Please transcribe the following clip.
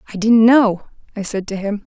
"I didn't know," I said to him.